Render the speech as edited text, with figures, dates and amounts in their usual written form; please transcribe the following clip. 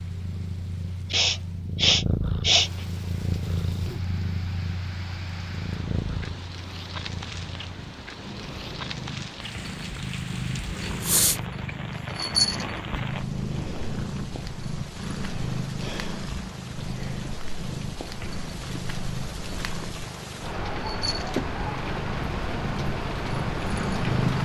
(no speech)